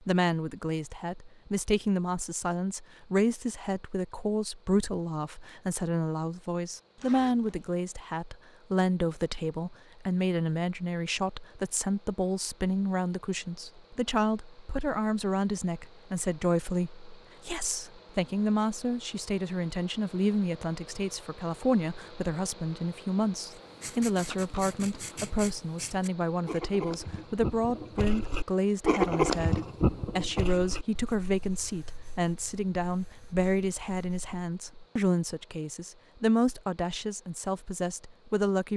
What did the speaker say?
The man with the glazed hat, mistaking the master's silence, raised his head with a coarse, brutal laugh and said in a loud voice. The man with the glazed hat leaned over the table and made an imaginary shot that sent the ball spinning round the cushions. The child put her arms around his neck and said joyfully, "Yes!" Thanking the master, she stated her intention of leaving the Atlantic States for California with her husband in a few months. In the leisure apartment, a person was standing by one of the tables with a broad-brimmed, glazed hat on his head. As she rose, he took her vacant seat and, sitting down, buried his head in his hands. Usual in such cases, the most audacious and self-possessed were the lucky